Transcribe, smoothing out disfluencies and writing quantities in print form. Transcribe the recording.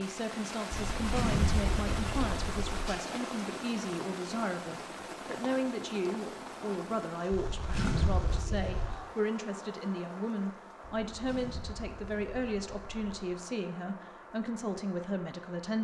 These circumstances combined to make my compliance with his request anything but easy or desirable, but knowing that you, or your brother I ought perhaps rather to say, were interested in the young woman, I determined to take the very earliest opportunity of seeing her and consulting with her medical attendant.